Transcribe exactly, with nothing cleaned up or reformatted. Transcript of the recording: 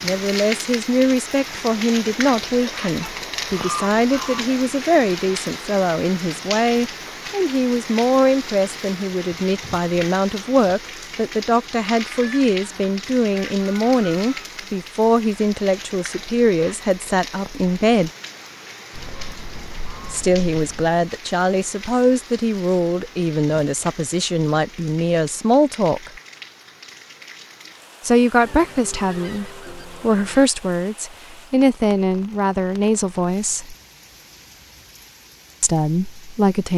Nevertheless, his new respect for him did not weaken. He decided that he was a very decent fellow in his way, and he was more impressed than he would admit by the amount of work that the doctor had for years been doing in the morning before his intellectual superiors had sat up in bed. Still, he was glad that Charlie supposed that he ruled, even though the supposition might be mere small talk. "So you got breakfast, have you?" were her first words, in a thin and rather nasal voice. Stud, like a tail.